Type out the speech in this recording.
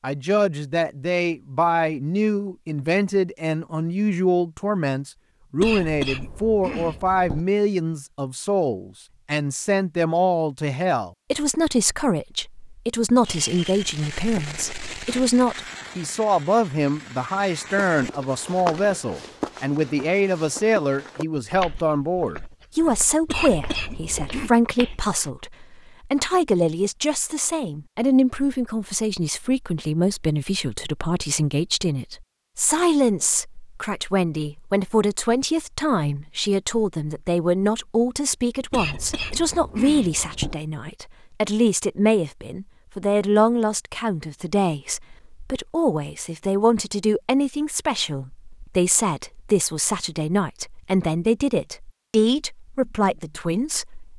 I judge that they, by new, invented, and unusual torments, ruinated 4 or 5 millions of souls, and sent them all to hell. It was not his courage. It was not his engaging appearance. It was not... He saw above him the high stern of a small vessel, and with the aid of a sailor, he was helped on board. You are so queer, he said, frankly puzzled. And Tiger Lily is just the same, and an improving conversation is frequently most beneficial to the parties engaged in it. Silence! Cried Wendy, when for the 20th time she had told them that they were not all to speak at once. It was not really Saturday night. At least it may have been, for they had long lost count of the days. But always, if they wanted to do anything special, they said this was Saturday night, and then they did it. "Indeed," replied the twins.